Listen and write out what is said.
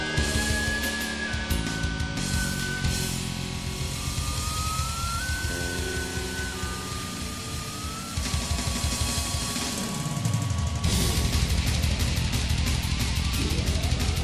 (no speech)